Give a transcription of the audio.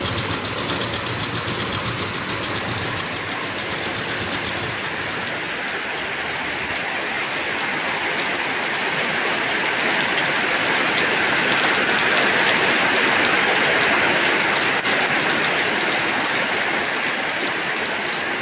(no speech)